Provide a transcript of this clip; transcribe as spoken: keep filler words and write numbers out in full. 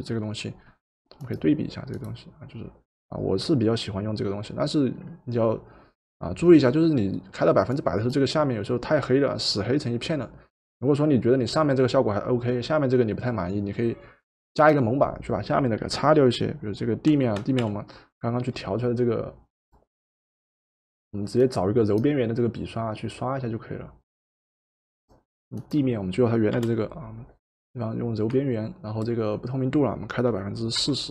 这个东西，我们可以对比一下这个东西啊，就是啊，我是比较喜欢用这个东西，但是你要啊注意一下，就是你开到百分之百的时候，这个下面有时候太黑了，死黑成一片了。如果说你觉得你上面这个效果还 OK， 下面这个你不太满意，你可以加一个蒙版去把下面的给擦掉一些，比如这个地面啊，地面我们刚刚去调出来的这个，我们直接找一个柔边缘的这个笔刷去刷一下就可以了。地面我们就要它原来的这个啊，然后用柔边缘，然后这个不透明度了，我们开到百分之四十。